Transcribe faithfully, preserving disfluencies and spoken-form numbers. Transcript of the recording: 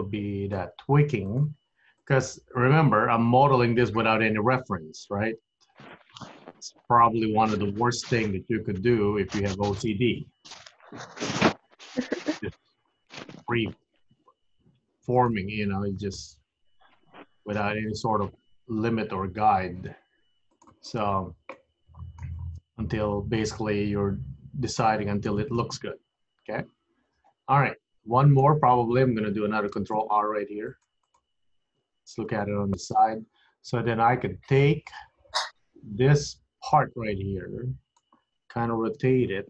be that tweaking, because remember, I'm modeling this without any reference, right? It's probably one of the worst things that you could do if you have O C D. Just free-forming, you know, just without any sort of limit or guide. So until basically you're deciding until it looks good, okay? All right, one more probably. I'm gonna do another control R right here. Let's look at it on the side. So then I could take this part right here, kind of rotate it